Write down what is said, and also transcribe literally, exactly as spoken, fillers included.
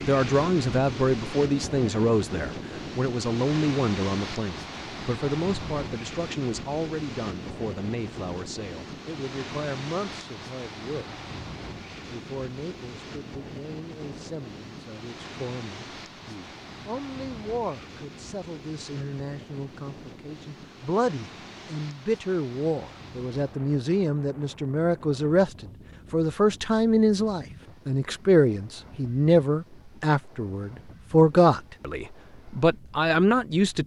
There are drawings of Avebury before these things arose there, when it was a lonely wonder on the plains. But for the most part, the destruction was already done before the Mayflower sailed. It would require months of hard work before Naples could regain a semblance of its former beauty. Only war could settle this international complication. Bloody and bitter war. It was at the museum that Mister Merrick was arrested for the first time in his life, an experience he never afterward forgot. But I, I'm not used to